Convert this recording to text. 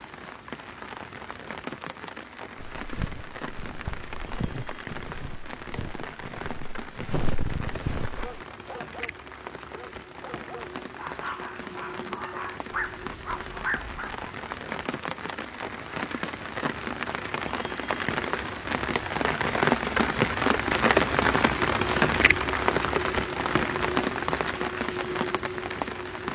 (no speech)